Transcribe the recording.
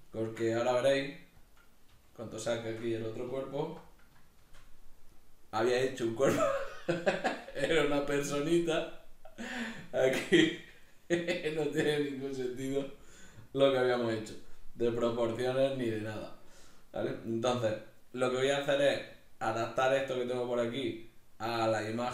Porque ahora veréis, cuando saque aquí el otro cuerpo, había hecho un cuerpo, era una personita, aquí no tiene ningún sentido lo que habíamos hecho, de proporciones ni de nada, ¿vale? Entonces, lo que voy a hacer es adaptar esto que tengo por aquí a la imagen